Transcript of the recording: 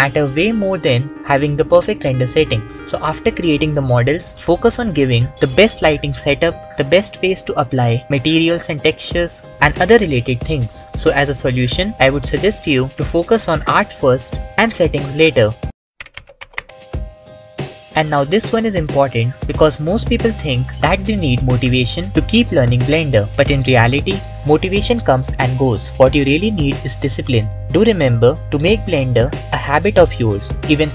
matter way more than having the perfect render settings. So after creating the models, focus on giving the best lighting setup, the best ways to apply materials and textures and other related things. So as a solution, I would suggest you to focus on art first and settings later. And now this one is important because most people think that they need motivation to keep learning Blender, but in reality, motivation comes and goes. What you really need is discipline. Do remember to make Blender a habit of yours. Even